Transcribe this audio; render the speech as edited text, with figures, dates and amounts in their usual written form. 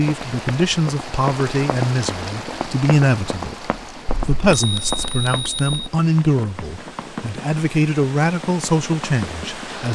believed the conditions of poverty and misery to be inevitable. The pessimists pronounced them unendurable and advocated a radical social change